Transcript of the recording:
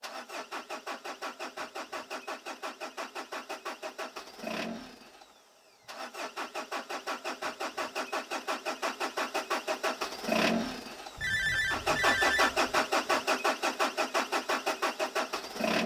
(no speech)